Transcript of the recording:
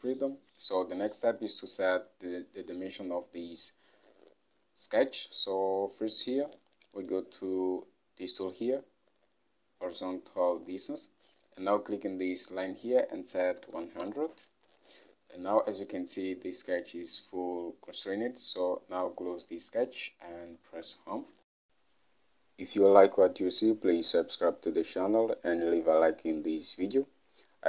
freedom. So the next step is to set the dimension of this sketch. So first here we go to this tool here, horizontal distance, and now click in this line here and set 100. And now as you can see, the sketch is full constrained. So now close the sketch and press home. If you like what you see, please subscribe to the channel and leave a like in this video.